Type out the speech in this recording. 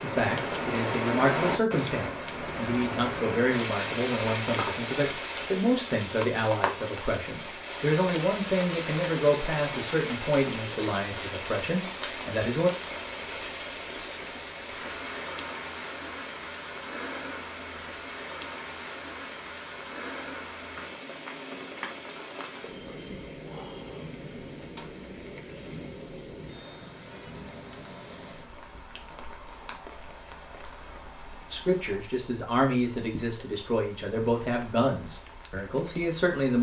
Facts is a remarkable circumstance. Indeed, not so very remarkable when one comes to think of it, but most things are the allies of oppression. There is only one thing that can never grow past a certain point in its alliance with oppression, and that is order. Scriptures, just as armies that exist to destroy each other, both have guns. Miracles, he is certainly the